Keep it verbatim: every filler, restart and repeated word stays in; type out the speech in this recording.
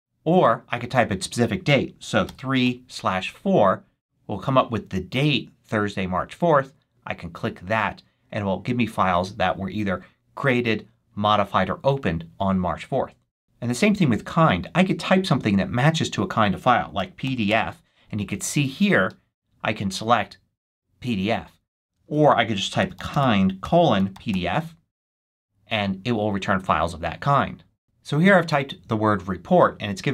Or I could type a specific date. So three slash four will come up with the date Thursday, March fourth. I can click that and it will give me files that were either created, modified, or opened on March fourth. And the same thing with kind. I could type something that matches to a kind of file like P D F, and you can see here I can select P D F. Or I could just type kind colon P D F and it will return files of that kind. So here I've typed the word report and it's given